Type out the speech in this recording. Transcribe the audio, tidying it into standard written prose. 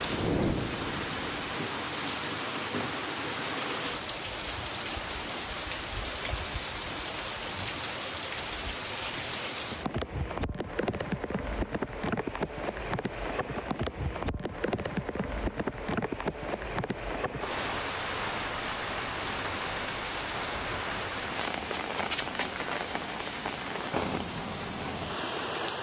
(no speech)